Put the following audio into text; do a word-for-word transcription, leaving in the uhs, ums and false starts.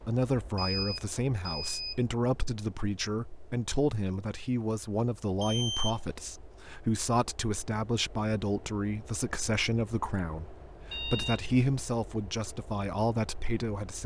Another friar of the same house interrupted the preacher and told him that he was one of the lying prophets who sought to establish by adultery the succession of the crown, but that he himself would justify all that Peto had said.